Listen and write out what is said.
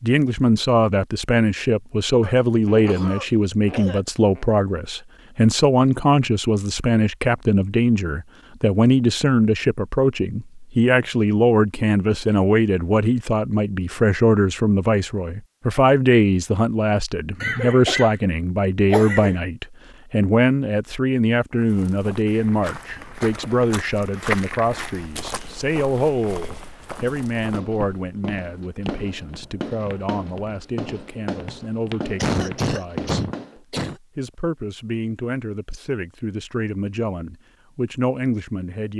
The Englishman saw that the Spanish ship was so heavily laden that she was making but slow progress, and so unconscious was the Spanish captain of danger that when he discerned a ship approaching, he actually lowered canvas and awaited what he thought might be fresh orders from the Viceroy. For 5 days the hunt lasted, never slackening by day or by night, and when, at 3 in the afternoon of a day in March, Drake's brothers shouted from the cross trees, "Sail ho!" every man aboard went mad with impatience to crowd on the last inch of canvas and overtake the rich prize. His purpose being to enter the Pacific through the Strait of Magellan, which no Englishman had yet